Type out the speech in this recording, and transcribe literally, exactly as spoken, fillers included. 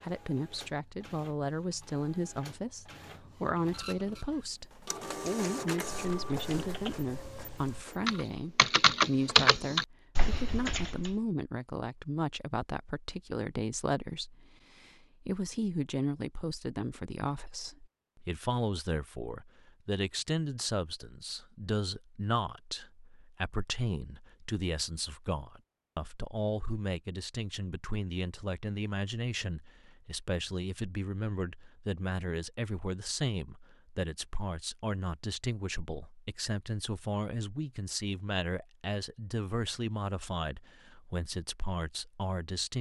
Had it been abstracted while the letter was still in his office, or on its way to the post, or in its transmission to Ventnor on Friday, mused Arthur, who could not at the moment recollect much about that particular day's letters. It was he who generally posted them for the office. It follows, therefore, that extended substance does not appertain to the essence of God. Enough to all who make a distinction between the intellect and the imagination, especially if it be remembered that matter is everywhere the same, that its parts are not distinguishable, except in so far as we conceive matter as diversely modified, whence its parts are distinct.